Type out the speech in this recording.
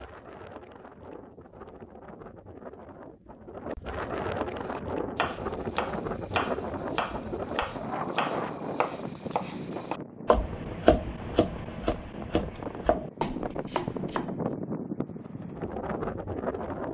(no speech)